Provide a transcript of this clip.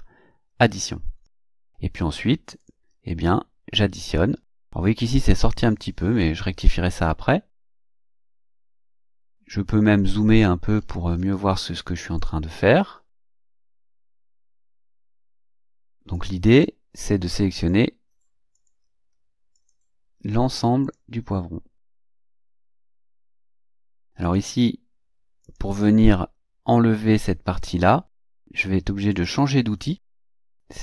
addition. Et puis ensuite, eh bien, j'additionne. Alors, vous voyez qu'ici c'est sorti un petit peu, mais je rectifierai ça après. Je peux même zoomer un peu pour mieux voir ce que je suis en train de faire. Donc l'idée, c'est de sélectionner l'ensemble du poivron. Alors ici, pour venir enlever cette partie-là, je vais être obligé de changer d'outil.